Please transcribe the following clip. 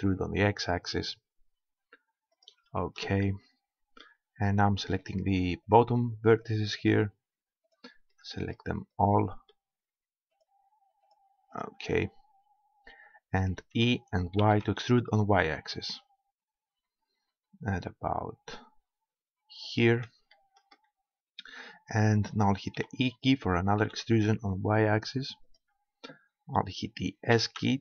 extrude on the x-axis. Okay, and now I'm selecting the bottom vertices here. Select them all. Okay, and E and Y to extrude on y-axis at about here. And now I'll hit the E key for another extrusion on y-axis. I'll hit the S key